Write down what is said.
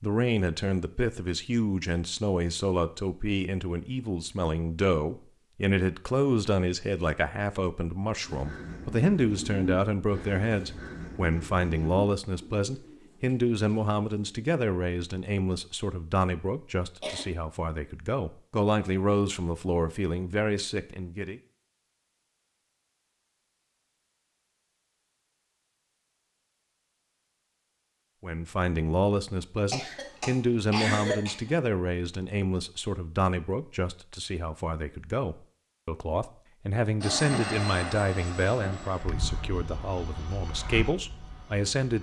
The rain had turned the pith of his huge and snowy sola topi into an evil-smelling dough, and it had closed on his head like a half-opened mushroom. But the Hindus turned out and broke their heads. When, finding lawlessness pleasant, Hindus and Mohammedans together raised an aimless sort of Donnybrook just to see how far they could go. Golightly rose from the floor feeling very sick and giddy. When, finding lawlessness pleasant, Hindus and Mohammedans together raised an aimless sort of Donnybrook just to see how far they could go. Cloth, and having descended in my diving bell and properly secured the hull with enormous cables, I ascended